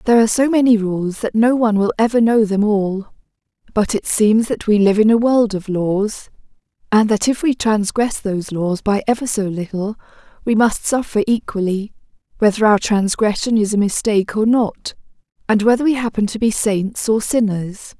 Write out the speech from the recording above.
There are so many rules that no one will ever know them all. But it seems that we live in a world of laws, and that if we transgress those laws by ever so little, we must suffer equally, whether our transgression is a mistake or not, and whether we happen to be saints or sinners.